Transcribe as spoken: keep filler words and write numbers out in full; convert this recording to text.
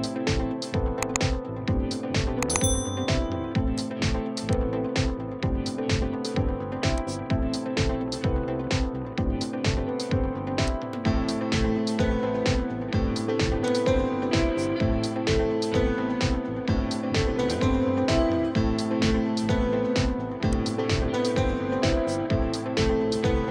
(no speech)